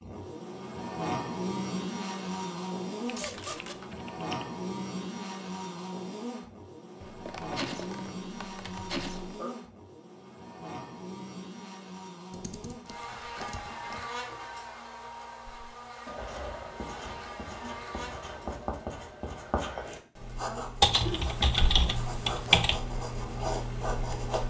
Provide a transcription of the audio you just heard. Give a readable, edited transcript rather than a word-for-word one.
(no speech)